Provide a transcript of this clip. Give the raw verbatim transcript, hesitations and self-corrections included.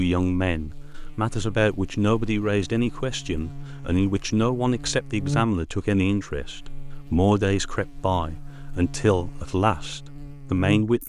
young men, matters about which nobody raised any question and in which no one except the examiner took any interest. More days crept by, until, at last, the main witness